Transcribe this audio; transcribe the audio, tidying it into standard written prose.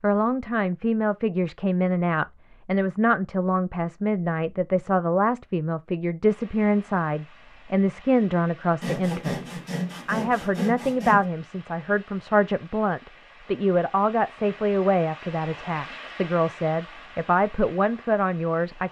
For a long time female figures came in and out, and it was not until long past midnight that they saw the last female figure disappear inside and the skin drawn across the entrance. I have heard nothing about him since I heard from Sergeant Blunt that you had all got safely away after that attack," the girl said. "If I put one foot on yours, I